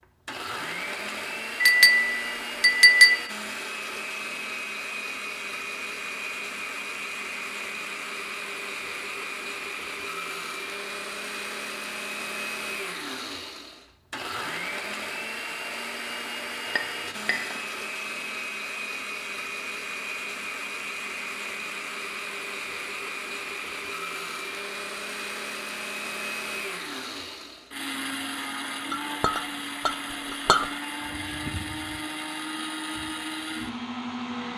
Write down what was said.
(no speech)